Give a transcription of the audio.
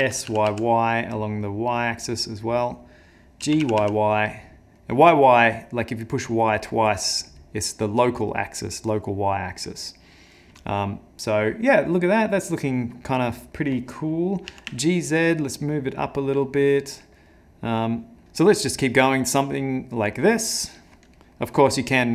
SYY along the y-axis as well. GYY. And YY, like if you push Y twice, it's the local axis, local y-axis. So yeah, look at that. That's looking kind of pretty cool. GZ, let's move it up a little bit. So let's just keep going, something like this. Of course, you can